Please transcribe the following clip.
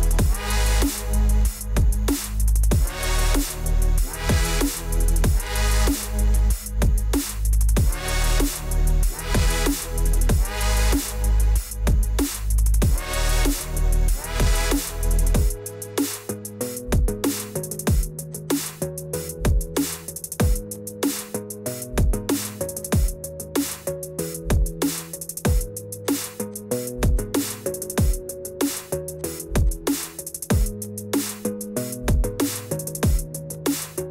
(no speech)